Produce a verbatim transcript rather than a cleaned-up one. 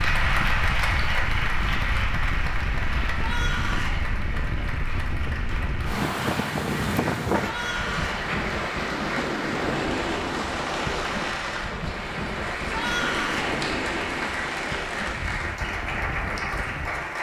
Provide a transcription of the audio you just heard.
(no speech)